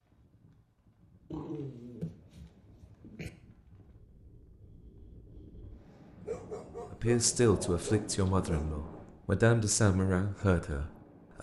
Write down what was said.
Appears still to afflict your mother-in-law. Madame de Saint-Méran heard her,